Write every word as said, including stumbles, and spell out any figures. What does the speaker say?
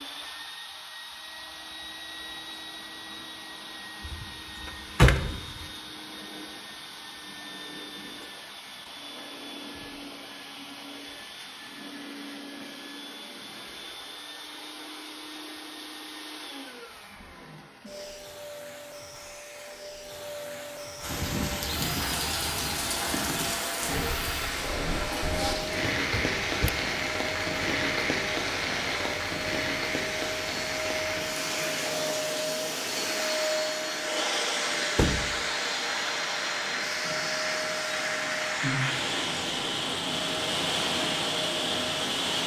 Mm-hmm.